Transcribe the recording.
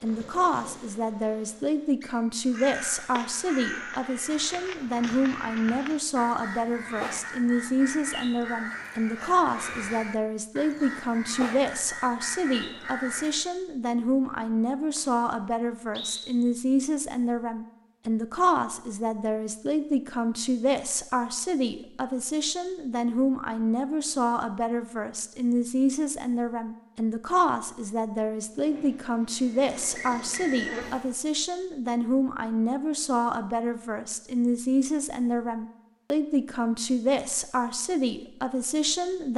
And the cause is that there is lately come to this, our city, a physician than whom I never saw a better versed in diseases and their remedy. And the cause is that there is lately come to this, our city, a physician than whom I never saw a better versed in diseases and their remedy. And the cause is that there is lately come to this, our city, a physician than whom I never saw a better versed in diseases and their remedy. And the cause is that there is lately come to this, our city, a physician than whom I never saw a better versed in diseases and their remedy. Lately come to this, our city, a physician